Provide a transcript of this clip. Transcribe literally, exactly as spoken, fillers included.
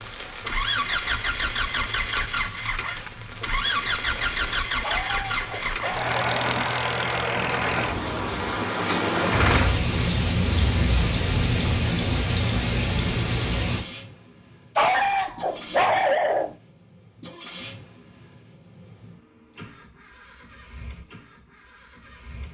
(no speech)